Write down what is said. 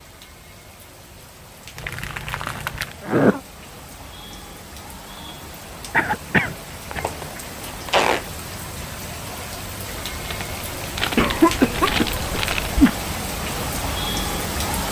(no speech)